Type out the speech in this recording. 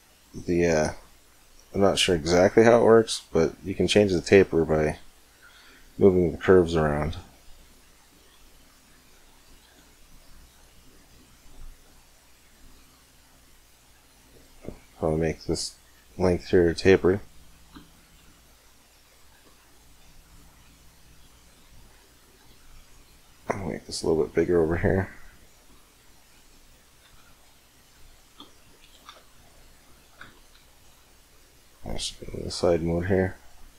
I'm not sure exactly how it works, but you can change the taper by moving the curves around. I'll make this length here taper. I'll make this a little bit bigger over here. I'll just go to the side mode here.